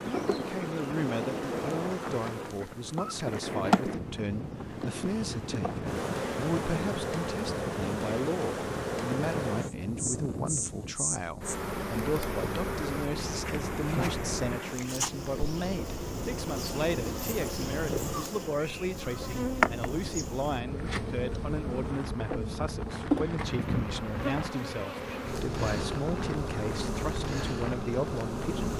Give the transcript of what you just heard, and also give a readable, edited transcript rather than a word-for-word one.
came the rumour that Lord Dorincourt was not satisfied with the turn affairs had taken, and would perhaps contest the claim by law, and the matter might end with a wonderful trial, endorsed by doctors and nurses as the most sanitary nursing bottle made. 6 months later, T.X. Emeritus was laboriously tracing an elusive line which occurred on an ordnance map of Sussex when the Chief Commissioner announced himself, by a small tin case thrust into one of the oblong pigeon